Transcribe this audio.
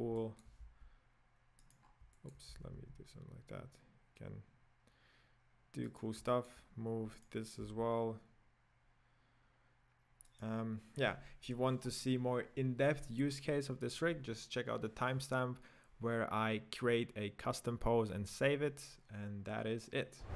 pool. Oops, let me do something like that. Can do cool stuff. Move this as well. Yeah, if you want to see more in-depth use case of this rig, just check out the timestamp where I create a custom pose and save it, and that is it.